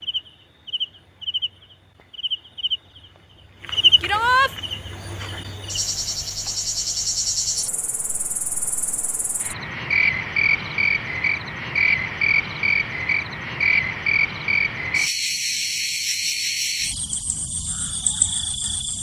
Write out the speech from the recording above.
Get off!